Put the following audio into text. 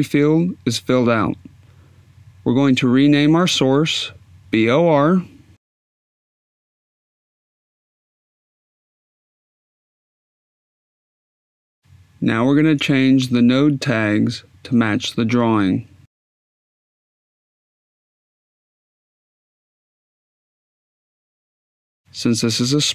field is filled out. We're going to rename our source BOR. Now we're going to change the node tags to match the drawing. Since this is a